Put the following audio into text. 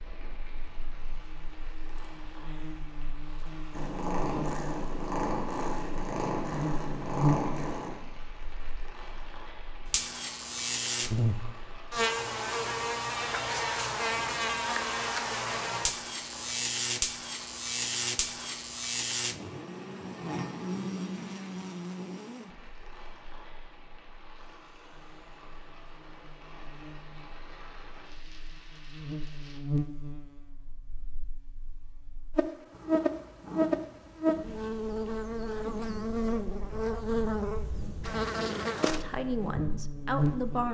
Tiny ones out in the barn.